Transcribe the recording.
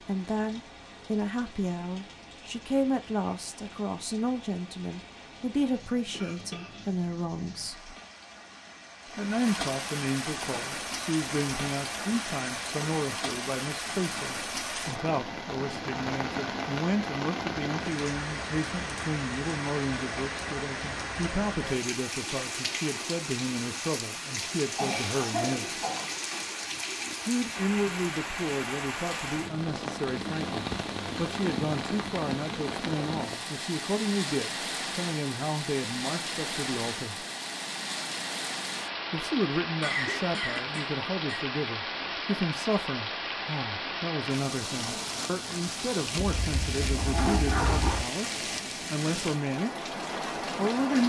And then, in a happy hour, she came at last across an old gentleman who did appreciate her and her wrongs. At 9 o'clock an angel called. She was blinking out 3 times sonorously by Miss Tracy. Without, Lois didn't answer. He went and looked at the empty room, casement between little millions of books stood open. He palpitated at the thought that she had said to him in her trouble, and she had said to her in his. Jude inwardly deplored what he thought to be unnecessary frankness, but she had gone too far not to explain all, so she accordingly did, telling him how they had marched up to the altar. If she had written that in satire, he could hardly forgive her. If in suffering, that was another thing. Or instead of more sensitive as reputed, was Alice, and less romantic, or living